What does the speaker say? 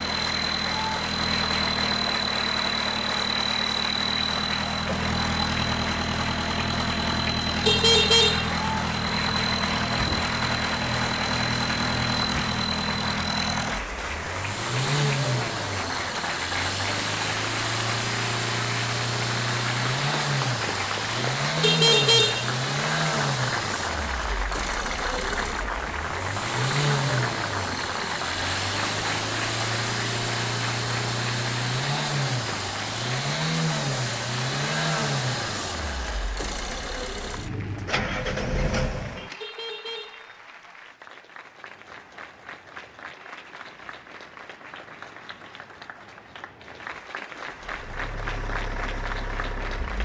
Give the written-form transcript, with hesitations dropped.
(no speech)